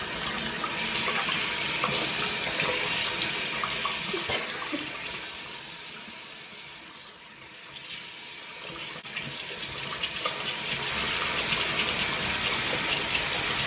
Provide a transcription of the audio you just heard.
(no speech)